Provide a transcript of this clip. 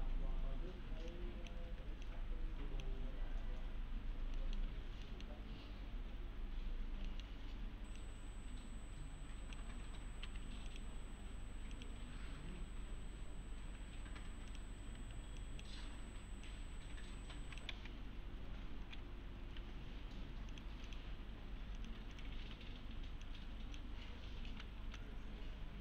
(no speech)